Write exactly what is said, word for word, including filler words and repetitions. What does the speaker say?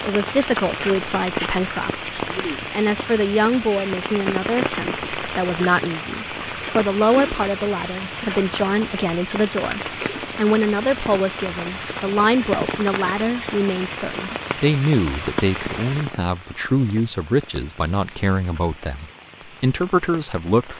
It was difficult to reply to Pencroft, and as for the young boy making another attempt, that was not easy, for the lower part of the ladder had been drawn again into the door, and when another pull was given, the line broke and the ladder remained firm. They knew that they could only have the true use of riches by not caring about them. Interpreters have looked